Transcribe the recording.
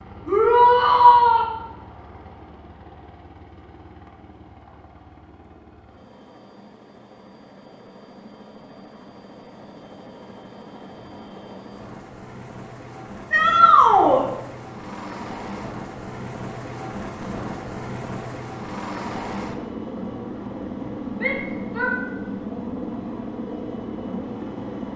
(no speech)